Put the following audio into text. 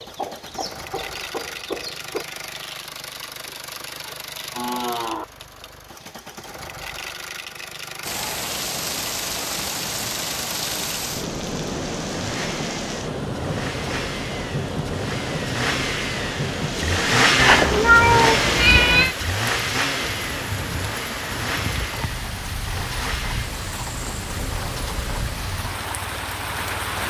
(no speech)